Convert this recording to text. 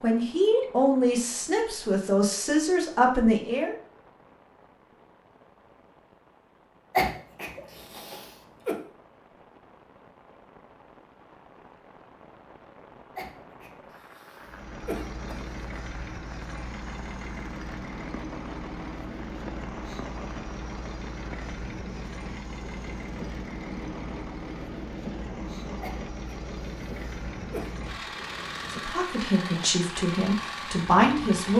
when he only snips with those scissors up in the air, handkerchief to him to bind his wound.